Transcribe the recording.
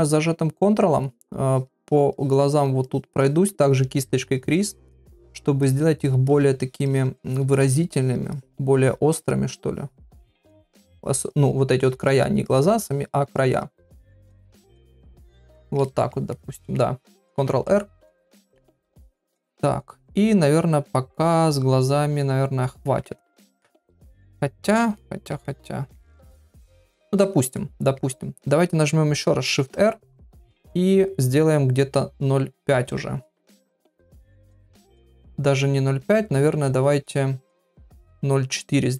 Зажатым контролом по глазам вот тут пройдусь, также кисточкой Криз, чтобы сделать их более такими выразительными, более острыми, что ли. Ну, вот эти вот края, не глаза сами, а края. Вот так вот, допустим, да. Ctrl-R. Так, и, наверное, пока с глазами, наверное, хватит. Хотя. Ну, допустим. Давайте нажмем еще раз Shift-R и сделаем где-то 0,5 уже. Даже не 0,5, наверное, давайте 0,4 сделаем.